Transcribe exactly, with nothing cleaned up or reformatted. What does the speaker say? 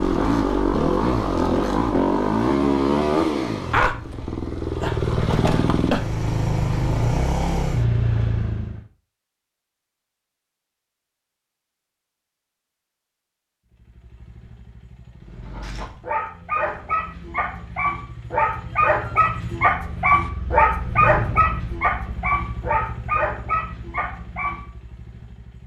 (no speech)